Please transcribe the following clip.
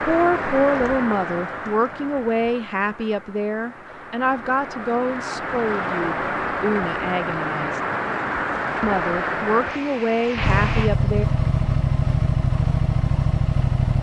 Poor little mother, working away happy up there, and I've got to go and scold you, Una agonized. Mother, working away happy up there.